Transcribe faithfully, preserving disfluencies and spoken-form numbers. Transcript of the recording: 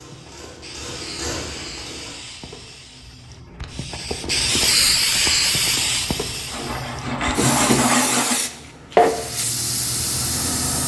(no speech)